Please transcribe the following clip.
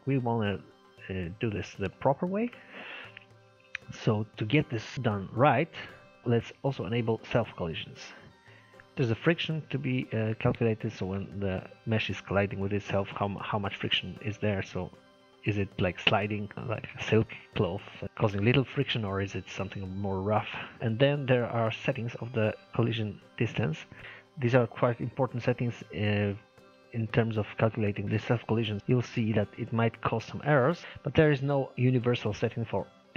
we want to do this the proper way. So to get this done right, let's also enable self-collisions. There's a friction to be calculated, so when the mesh is colliding with itself, how much friction is there. So is it like sliding like a silk cloth, causing little friction, or is it something more rough? And then there are settings of the collision distance. These are quite important settings in terms of calculating the self-collisions. You'll see that it might cause some errors, but there is no universal setting for